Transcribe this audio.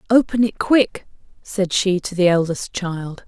"Open it quick," said she to the eldest child.